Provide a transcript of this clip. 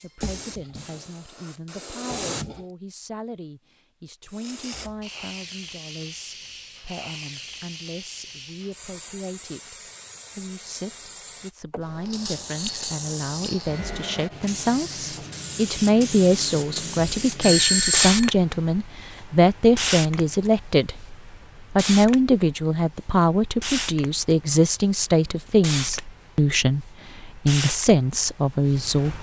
The president has not even the power to draw his salary, his $25,000 per annum, unless reappropriated. Will you sit with sublime indifference and allow events to shape themselves? It may be a source of gratification to some gentlemen that their friend is elected, but no individual has the power to produce the existing state of things, in the sense of a resort